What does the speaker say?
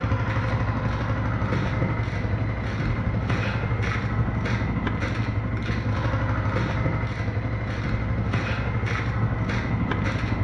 (no speech)